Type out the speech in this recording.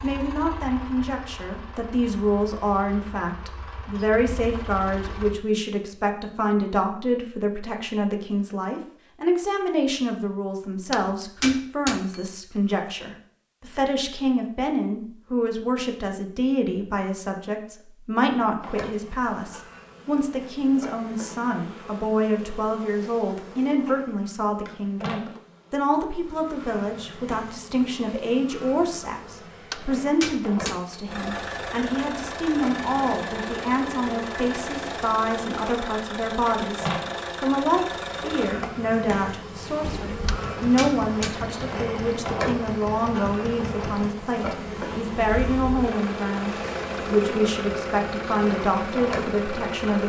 May we not then conjecture that these rules are, in fact, the very safeguards which we should expect to find adopted for the protection of the king's life? An examination of the rules themselves confirms this conjecture. The fetish king of Benin, who was worshipped as a deity by his subjects, might not quit his palace. Once the king's own son, a boy of 12 years old, inadvertently saw the king drink. Then all the people of the village, without distinction of age or sex, presented themselves to him, and he had to sting them all with the ants on their faces, thighs, and other parts of their bodies. From a like fear, no doubt, of sorcery, no one may touch the food which the king of Loango leaves upon his plate. He is buried in a hole in the ground, which we should expect to find adopted for the protection of the